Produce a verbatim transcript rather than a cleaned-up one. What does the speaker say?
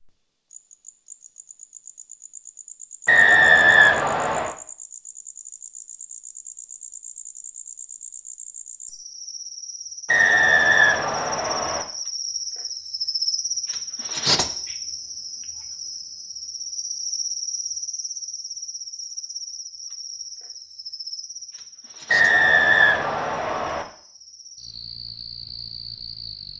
(no speech)